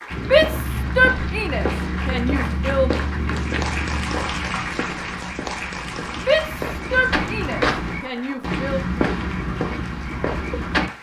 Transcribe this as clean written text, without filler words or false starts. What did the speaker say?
Mr. Penis, can you fill me? Mr. Penis, can you fill me?